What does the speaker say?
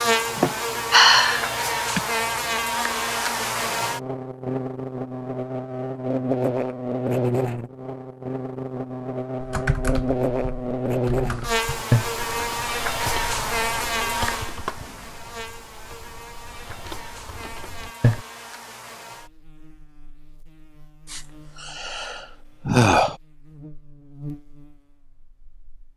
(no speech)